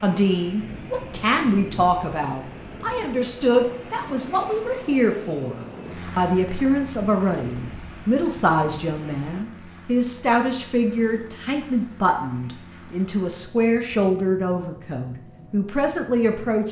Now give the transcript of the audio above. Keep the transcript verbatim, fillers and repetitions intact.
Dean, what can we talk about? I understood that was what we were here for." By the appearance of a ruddy, middle sized young man, his stoutish figure tightly buttoned into a square shouldered overcoat, who presently approached